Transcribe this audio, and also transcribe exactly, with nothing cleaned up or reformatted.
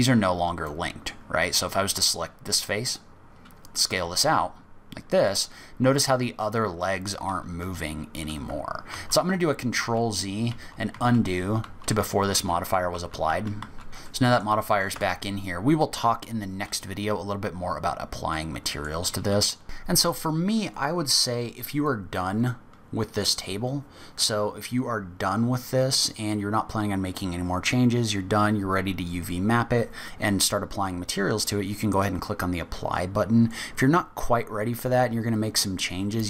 these are no longer linked, right? So if I was to select this face, scale this out like this, notice how the other legs aren't moving anymore. So I'm going to do a Control Z and undo to before this modifier was applied. So now that modifier is back in here. We will talk in the next video a little bit more about applying materials to this. And so for me, I would say if you are done with this table, so if you are done with this and you're not planning on making any more changes, you're done, you're ready to U V map it and start applying materials to it, you can go ahead and click on the Apply button. If you're not quite ready for that and you're going to make some changes,